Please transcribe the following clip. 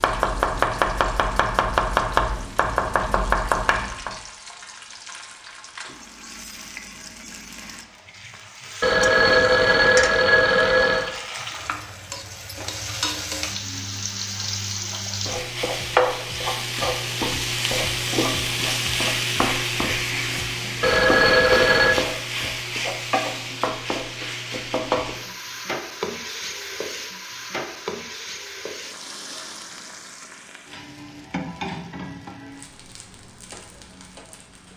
(no speech)